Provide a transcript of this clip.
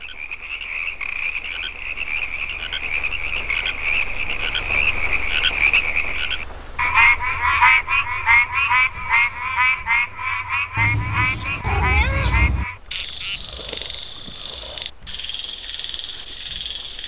(no speech)